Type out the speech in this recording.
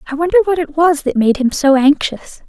I wonder what it was that made him so anxious.